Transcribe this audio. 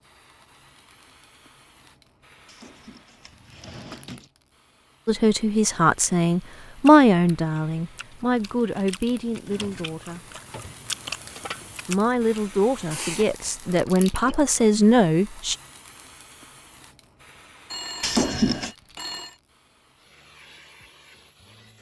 her to his heart, saying, "My own darling, my good, obedient little daughter." My little daughter forgets that when Papa says no,